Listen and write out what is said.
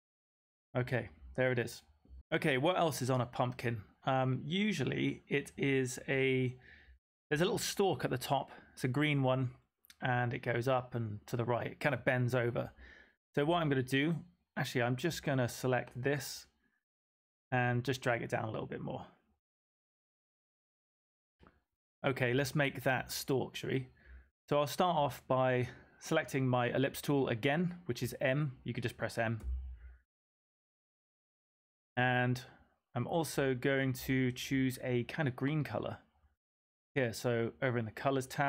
Okay, there it is. Okay, what else is on a pumpkin? Usually it is there's a little stalk at the top. It's a green one, and it goes up and to the right. It kind of bends over. So what I'm going to do, actually, I'm just going to select this and just drag it down a little bit more. Okay, let's make that stalk, shall we? So I'll start off by selecting my ellipse tool again, which is M. You could just press M. And I'm also going to choose a kind of green color here. So over in the colors tab,